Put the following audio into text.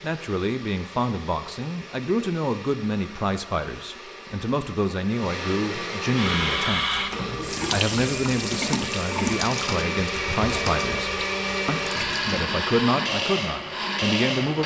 Naturally, being fond of boxing, I grew to know a good many prize fighters, and to most of those I knew I grew genuinely attached. I have never been able to sympathize with the outcry against prize fighters, but if I could not, I could not, and began to move